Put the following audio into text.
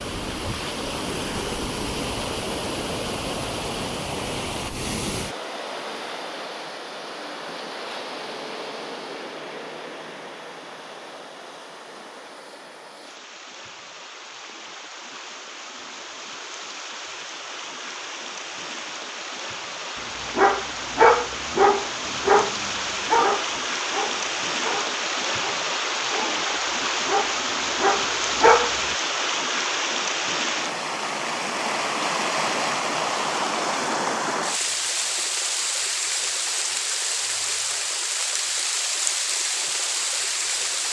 (no speech)